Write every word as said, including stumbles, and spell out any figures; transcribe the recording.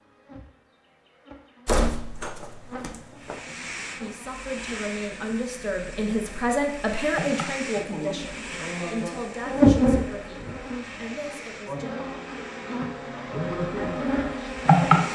He suffered to remain undisturbed in his present, apparently tranquil condition, until death should supervene, and this it was general.